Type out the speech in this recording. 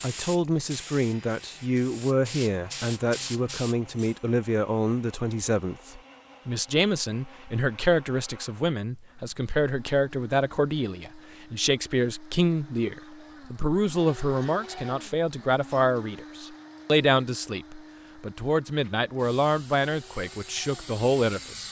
I told Mrs. Green that you were here and that you were coming to meet Olivia on the 27th. Miss Jameson, in her Characteristics of Women, has compared her character with that of Cordelia in Shakespeare's King Lear. The perusal of her remarks cannot fail to gratify our readers. Lay down to sleep, but towards midnight were alarmed by an earthquake which shook the whole edifice.